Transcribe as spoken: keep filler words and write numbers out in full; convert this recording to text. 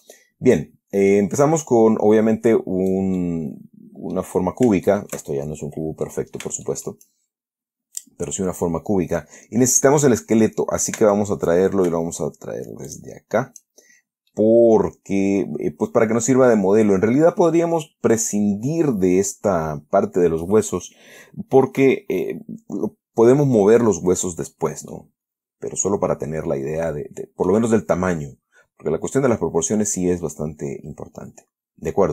Bien, eh, empezamos con, obviamente, un, una forma cúbica. Esto ya no es un cubo perfecto, por supuesto, pero sí una forma cúbica. Y necesitamos el esqueleto, así que vamos a traerlo y lo vamos a traer desde acá. Porque, eh, pues para que nos sirva de modelo. En realidad podríamos prescindir de esta parte de los huesos, porque eh, podemos mover los huesos después, ¿no? Pero solo para tener la idea de, de, por lo menos del tamaño. Porque la cuestión de las proporciones sí es bastante importante. ¿De acuerdo?